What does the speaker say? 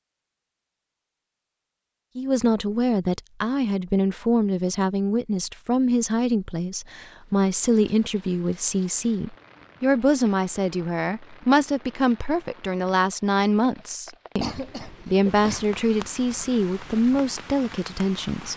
He was not aware that I had been informed of his having witnessed from his hiding place my silly interview with C.C. "Your bosom," I said to her, "must have become perfect during the last 9 months." The ambassador treated C.C. with the most delicate attentions.